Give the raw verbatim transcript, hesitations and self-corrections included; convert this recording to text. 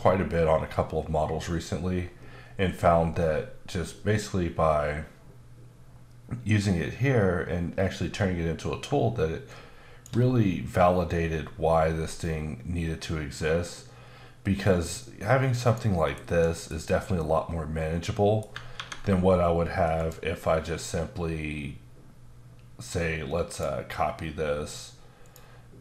quite a bit on a couple of models recently and found that just basically by using it here and actually turning it into a tool, that it really validated why this thing needed to exist, because having something like this is definitely a lot more manageable than what I would have if I just simply say, let's uh, copy this